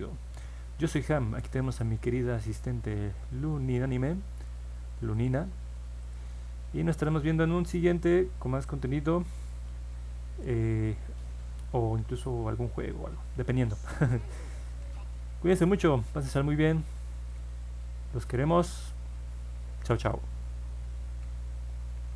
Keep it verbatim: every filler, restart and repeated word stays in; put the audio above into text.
Yo soy Ham, aquí tenemos a mi querida asistente Lunina Anime, Lunina, y nos estaremos viendo en un siguiente con más contenido, eh, o incluso algún juego o algo, dependiendo. Cuídense mucho, pásense muy bien, los queremos, chao chao.